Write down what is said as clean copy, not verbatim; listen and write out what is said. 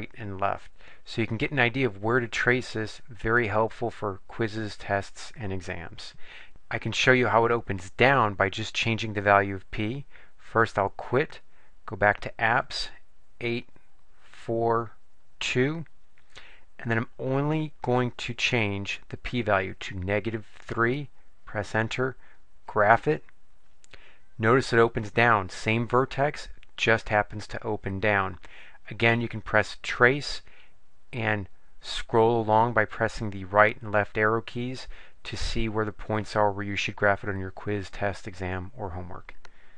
and left. So you can get an idea of where to trace this. Very helpful for quizzes, tests, and exams. I can show you how it opens down by just changing the value of P. First I'll quit, go back to apps, 8, 4, 2, and then I'm only going to change the P value to -3, press enter, graph it. Notice it opens down, same vertex, just happens to open down. Again, you can press trace and scroll along by pressing the right and left arrow keys to see where the points are where you should graph it on your quiz, test, exam, or homework.